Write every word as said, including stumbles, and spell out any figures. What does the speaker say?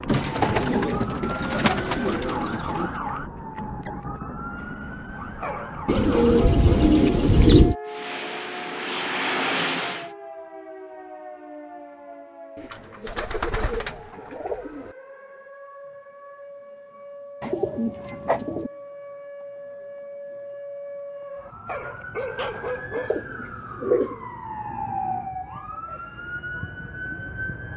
(no speech)